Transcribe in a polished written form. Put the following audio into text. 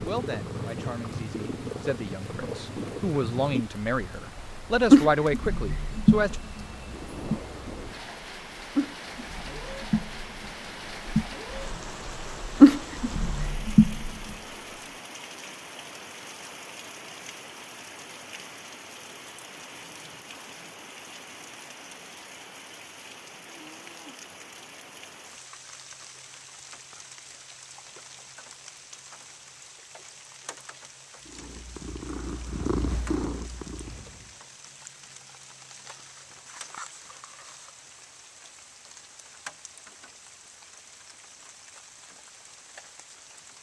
Well then, my charming Zizi, said the young prince, who was longing to marry her. Let us ride away quickly, so as to...